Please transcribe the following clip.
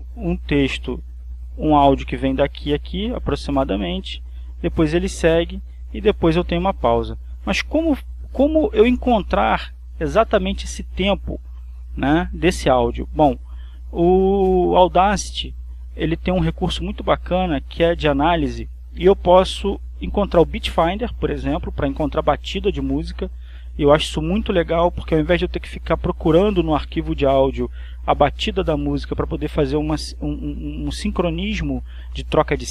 um texto, um áudio que vem daqui a aqui aproximadamente, depois ele segue e depois eu tenho uma pausa. Mas como eu encontrar exatamente esse tempo, né, desse áudio? Bom, o Audacity ele tem um recurso muito bacana que é de análise, e eu posso encontrar o Bitfinder, por exemplo, para encontrar batida de música. Eu acho isso muito legal, porque ao invés de eu ter que ficar procurando no arquivo de áudio a batida da música para poder fazer um sincronismo de troca de